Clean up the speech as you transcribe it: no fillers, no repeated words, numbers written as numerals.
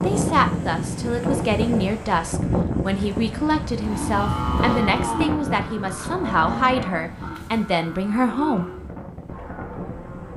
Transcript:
They sat thus till it was getting near dusk, when he recollected himself, and the next thing was that he must somehow hide her, and then bring her home.